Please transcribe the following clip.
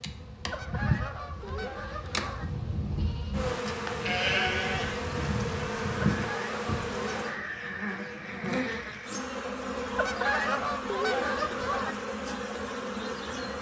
(no speech)